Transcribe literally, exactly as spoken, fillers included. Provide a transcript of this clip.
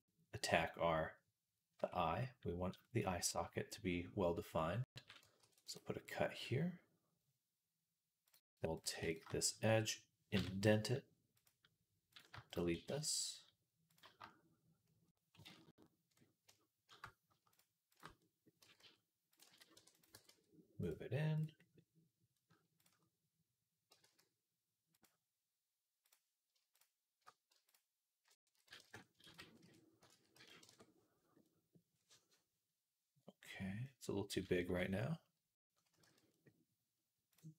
attack are the eye. We want the eye socket to be well defined. So put a cut here. We'll take this edge, indent it, delete this. Move it in. Okay, it's a little too big right now.